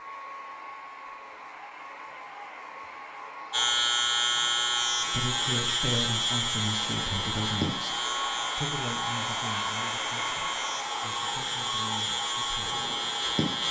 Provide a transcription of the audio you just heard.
Edit to expand items to target audience. To the right near the game, under the content, there's the content below it, details.